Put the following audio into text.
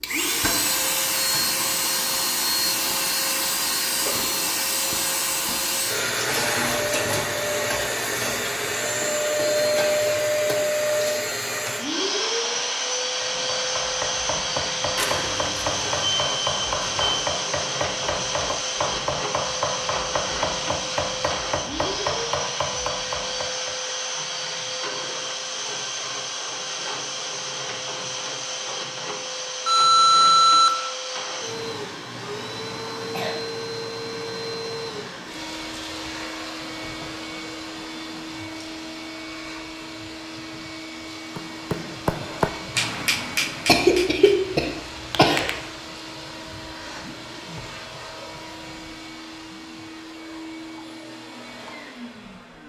(no speech)